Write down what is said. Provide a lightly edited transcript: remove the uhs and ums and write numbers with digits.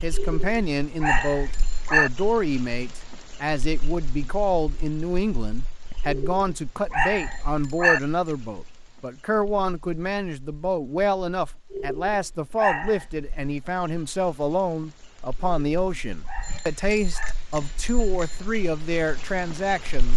his companion in the boat, or dory mate, as it would be called in New England, had gone to cut bait on board another boat. But Kirwan could manage the boat well enough. At last the fog lifted, and he found himself alone upon the ocean. A taste of 2 or 3 of their transactions